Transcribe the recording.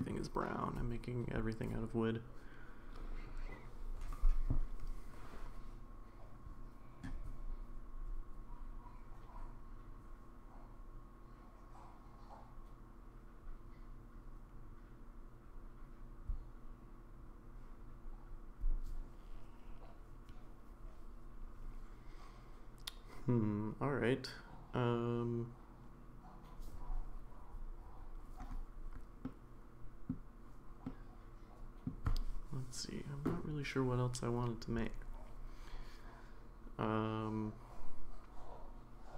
everything is brown. I'm making everything out of wood. All right. Let's see. I'm not really sure what else I wanted to make.